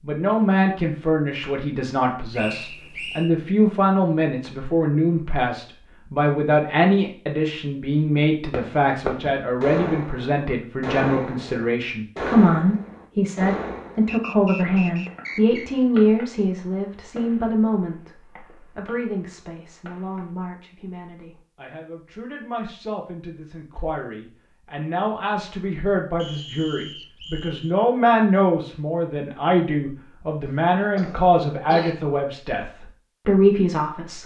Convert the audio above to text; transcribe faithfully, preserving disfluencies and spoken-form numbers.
But no man can furnish what he does not possess, and the few final minutes before noon passed by without any addition being made to the facts which had already been presented for general consideration. "Come on," he said, and took hold of her hand. The eighteen years he has lived seem but a moment, a breathing space in the long march of humanity. "I have obtruded myself into this inquiry, and now ask to be heard by this jury, because no man knows more than I do of the manner and cause of Agatha Webb's death." The Refuge Office.